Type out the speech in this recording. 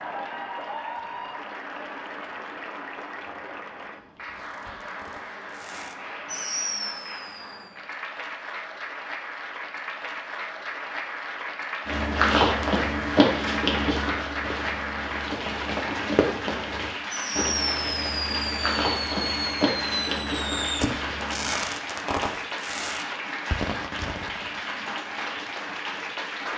(no speech)